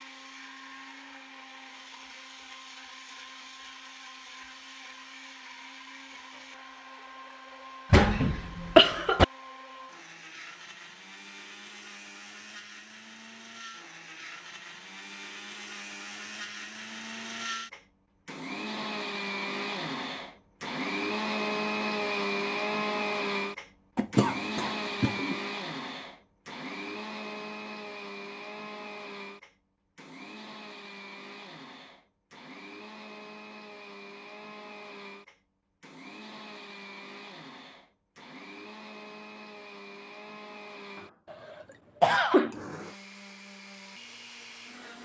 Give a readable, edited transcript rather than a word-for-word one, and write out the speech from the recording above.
(no speech)